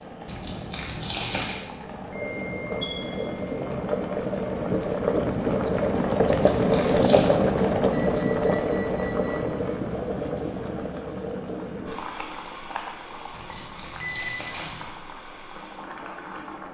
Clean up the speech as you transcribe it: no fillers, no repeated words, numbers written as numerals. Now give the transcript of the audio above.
(no speech)